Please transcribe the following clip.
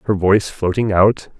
her voice floating out